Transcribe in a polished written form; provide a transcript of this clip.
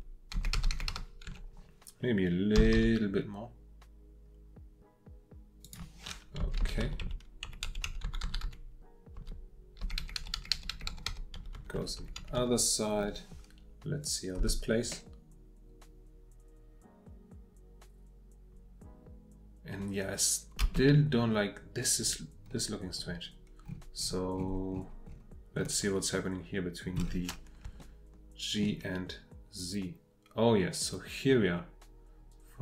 Maybe a little bit more. Okay. Goes on the other side. Let's see how this plays. And yeah, I still don't like this looking strange. So let's see what's happening here between the G and Z. Oh yes, so here we are.